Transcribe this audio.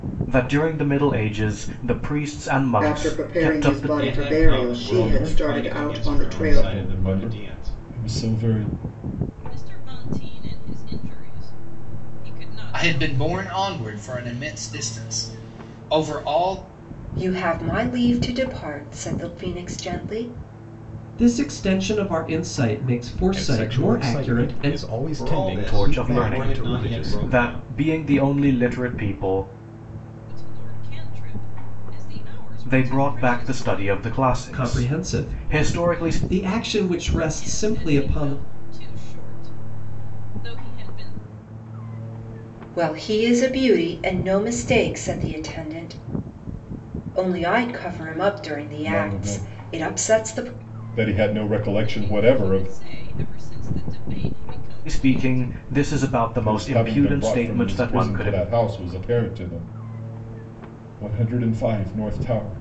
that during the Middle Ages the priests and monks after preparing his body for burial, she had started out on the trail. It was so very... Mr. Fontaine and his injuries. He could not... I had been borne onward for an immense distance. Over all... You have my leave to depart, said the Phoenix gently. This extension of our insight makes foresight more accurate and is always tending torch of learning, that being the only literate people, they brought back the study of the classics. Comprehensive. Historically, the action which rests simply upon... Well, he is a beauty, and no mistake, said the attendant. Only I'd cover him up during the acts. It upsets the... That he had no recollection whatever of... Speaking, this is about the most impudent statement that one could have... That house was apparent to them. 105 North Tower.